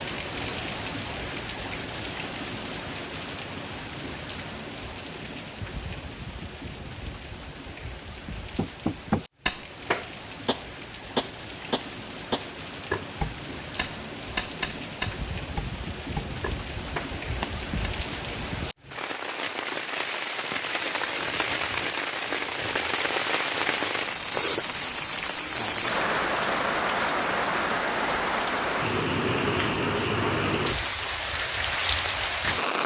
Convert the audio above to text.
(no speech)